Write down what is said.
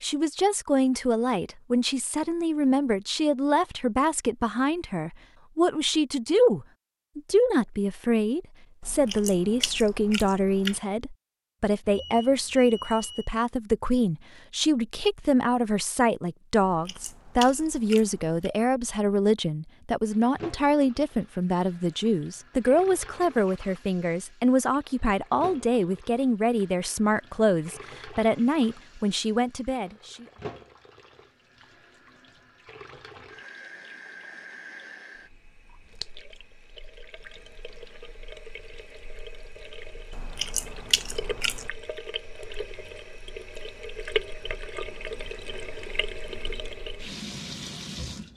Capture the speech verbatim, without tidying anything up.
She was just going to alight when she suddenly remembered she had left her basket behind her. What was she to do? "Do not be afraid," said the lady, stroking Dotterine's head. But if they ever strayed across the path of the queen, she would kick them out of her sight like dogs. Thousands of years ago, the Arabs had a religion that was not entirely different from that of the Jews. The girl was clever with her fingers and was occupied all day with getting ready their smart clothes, but at night, when she went to bed, she...